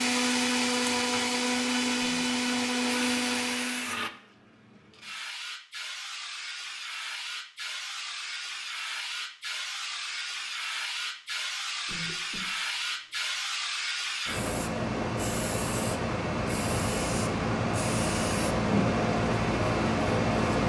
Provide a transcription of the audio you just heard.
(no speech)